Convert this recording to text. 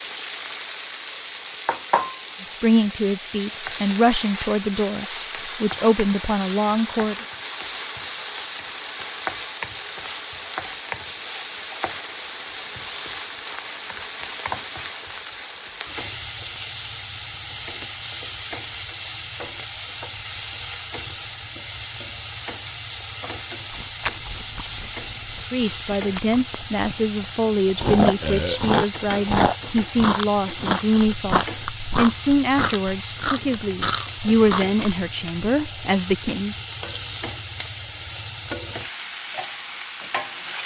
springing to his feet and rushing toward the door, which opened upon a long corridor. Increased by the dense masses of foliage beneath which he was riding, he seemed lost in gloomy thought, and soon afterwards took his leave. "You were then in her chamber, as the king?"